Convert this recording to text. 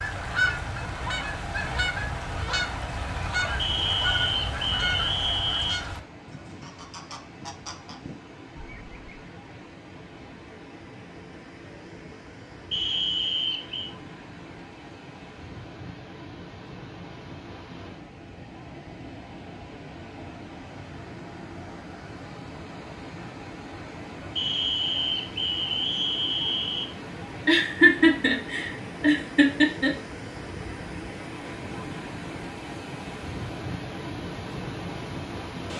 (no speech)